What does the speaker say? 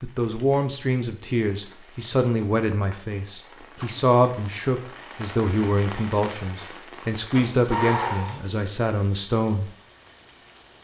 With those warm streams of tears, he suddenly wetted my face. He sobbed and shook as though he were in convulsions, and squeezed up against me as I sat on the stone.